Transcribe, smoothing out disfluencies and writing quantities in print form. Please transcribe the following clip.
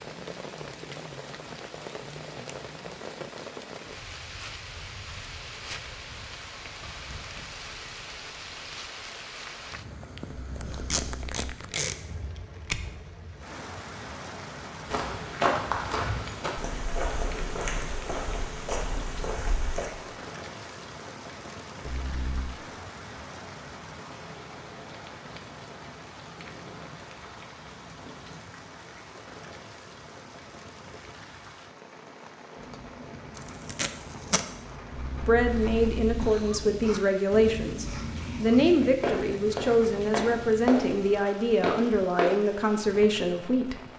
Bread made in accordance with these regulations. The name Victory was chosen as representing the idea underlying the conservation of wheat.